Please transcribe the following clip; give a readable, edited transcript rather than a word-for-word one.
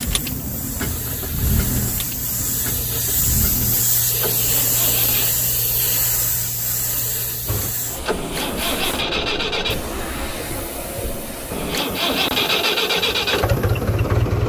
(no speech)